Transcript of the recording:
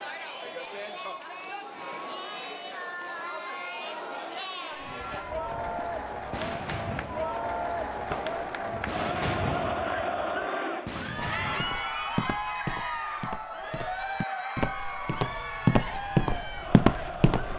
(no speech)